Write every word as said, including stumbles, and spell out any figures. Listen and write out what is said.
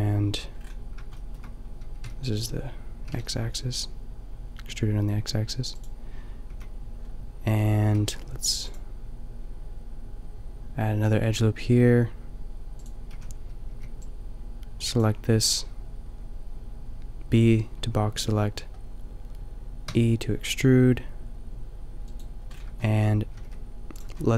And this is the x-axis, extruded on the x-axis. And let's add another edge loop here. Select this, B to box select, E to extrude, and